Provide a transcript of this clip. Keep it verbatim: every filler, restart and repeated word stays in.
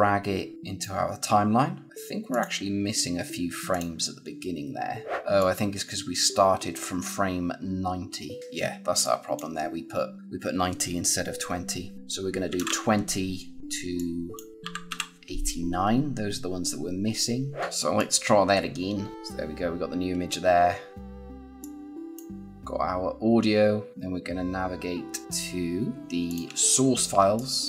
drag it into our timeline. I think we're actually missing a few frames at the beginning there. Oh, I think it's because we started from frame ninety. Yeah, that's our problem there. We put we put ninety instead of twenty. So we're going to do twenty to eighty-nine. Those are the ones that we're missing. So let's try that again. So there we go. We got the new image there. Got our audio. Then we're going to navigate to the source files.